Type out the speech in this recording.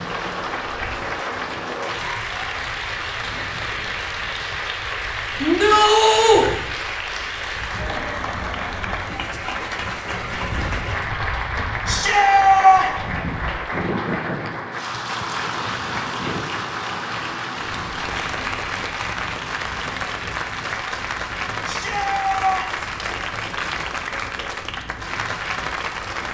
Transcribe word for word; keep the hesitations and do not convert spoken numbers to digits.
No! Shit! Shit!